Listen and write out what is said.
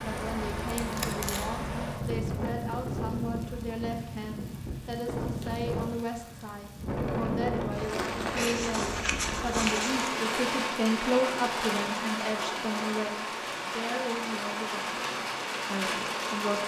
But when they came to the north, they spread out somewhat to their left hand, that is to say, on the west side, for that way was the clear road. But on the east, the thicket came close up to them and edged them away. There they were. It was